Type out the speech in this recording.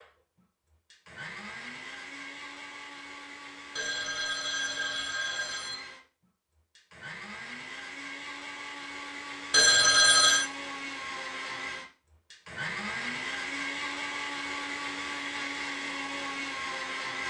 (no speech)